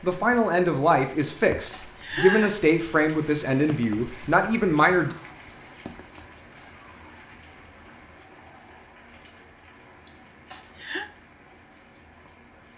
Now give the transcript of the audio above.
The final end of life is fixed. Given a state framed with this end in view, not even minor...